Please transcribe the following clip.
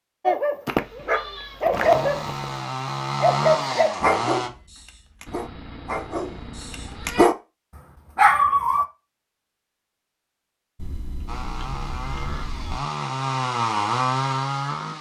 (no speech)